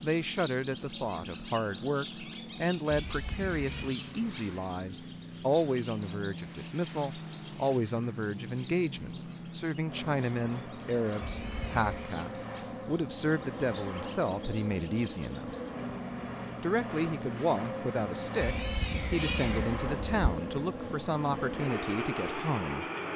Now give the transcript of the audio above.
They shuddered at the thought of hard work and led precariously easy lives, always on the verge of dismissal, always on the verge of engagement, serving Chinamen, Arabs, half castes. Would have served the devil himself had he made it easy enough. Directly he could walk without a stick, he descended into the town to look for some opportunity to get home.